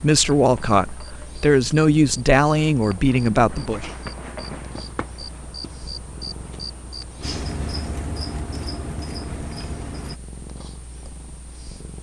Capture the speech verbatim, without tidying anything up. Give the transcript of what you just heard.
Mister Walcott, there is no use dallying or beating about the bush.